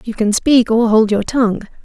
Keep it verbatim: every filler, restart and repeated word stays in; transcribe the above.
You can speak or hold your tongue.